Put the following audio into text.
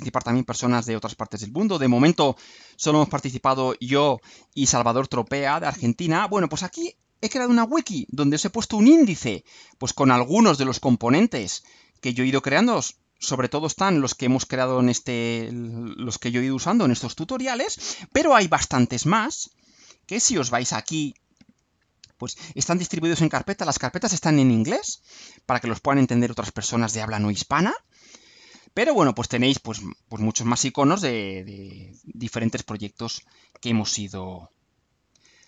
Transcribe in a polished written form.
participar también personas de otras partes del mundo. De momento solo hemos participado yo y Salvador Tropea de Argentina. Bueno, pues aquí he creado una wiki donde os he puesto un índice, pues con algunos de los componentes que yo he ido creando. Sobre todo están los que hemos creado los que yo he ido usando en estos tutoriales, pero hay bastantes más que si os vais aquí, pues están distribuidos en carpetas. Las carpetas están en inglés para que los puedan entender otras personas de habla no hispana. Pero bueno, pues tenéis pues muchos más iconos de diferentes proyectos que hemos ido